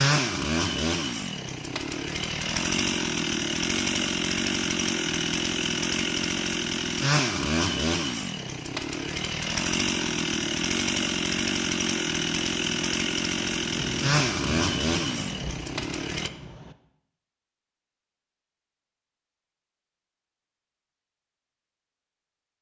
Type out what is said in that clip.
(no speech)